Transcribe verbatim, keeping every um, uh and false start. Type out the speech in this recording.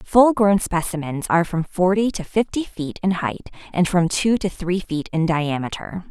Full-grown specimens are from forty to fifty feet in height and from two to three feet in diameter.